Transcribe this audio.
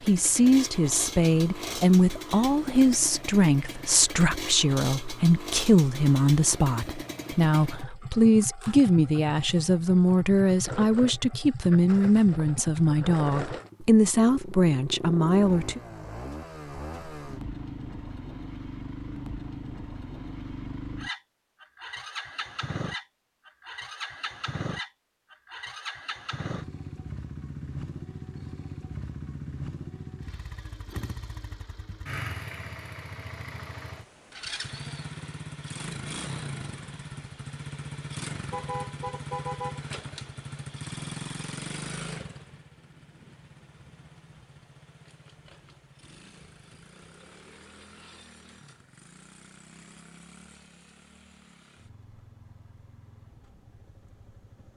He seized his spade and with all his strength struck Shiro and killed him on the spot. Now, please give me the ashes of the mortar, as I wish to keep them in remembrance of my dog. In the South Branch, a mile or two...